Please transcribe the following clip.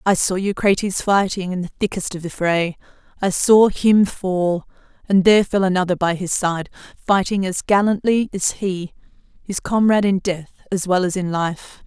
I saw Eucrates fighting in the thickest of the fray. I saw him fall, and there fell another by his side, fighting as gallantly as he, his comrade in death as well as in life.